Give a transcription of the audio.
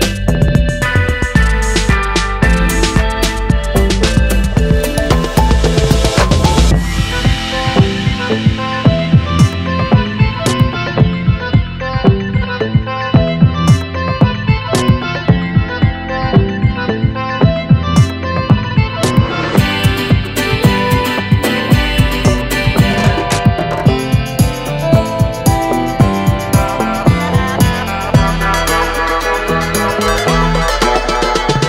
(no speech)